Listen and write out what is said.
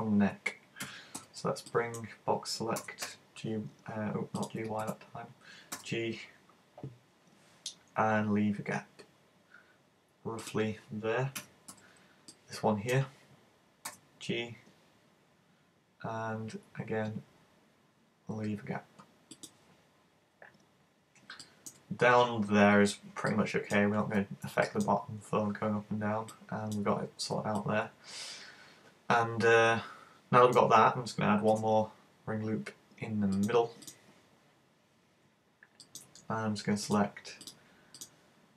on neck. So let's bring box select G, not GY that time, G, and leave a gap roughly there. This one here, G, and again leave a gap. Down there is pretty much okay, we're not going to affect the bottom for going up and down, and we've got it sorted out there. And now that we've got that, I'm just going to add one more ring loop in the middle. And I'm just going to select